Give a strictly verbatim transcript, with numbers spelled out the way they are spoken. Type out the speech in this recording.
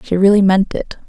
She really meant it.